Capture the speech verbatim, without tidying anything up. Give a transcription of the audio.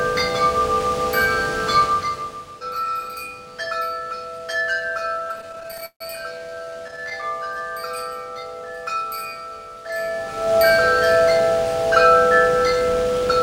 (no speech)